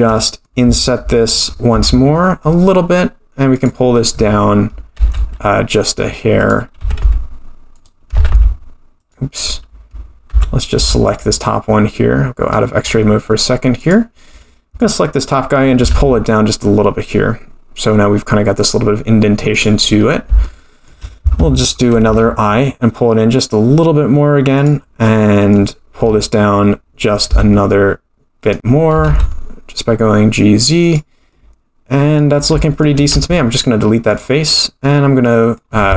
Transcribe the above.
just inset this once more a little bit, and we can pull this down just a hair. Oops. Let's just select this top one here. I'll go out of X-ray mode for a second here. I'm going to select this top guy and just pull it down just a little bit here. So now we've kind of got this little bit of indentation to it. We'll just do another eye and pull it in just a little bit more again, and pull this down just another bit more just by going GZ. And that's looking pretty decent to me. I'm just going to delete that face, and I'm going to